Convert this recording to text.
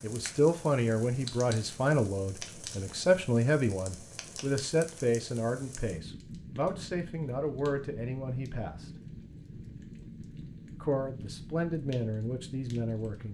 It was still funnier when he brought his final load, an exceptionally heavy one, with a set face and ardent pace, vouchsafing not a word to anyone he passed. Cora, the splendid manner in which these men are working